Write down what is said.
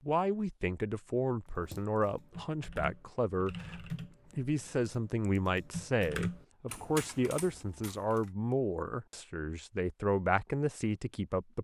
why we think a deformed person or a hunchback clever if he says something we might say. Of course, the other senses are more. They throw back in the sea to keep up the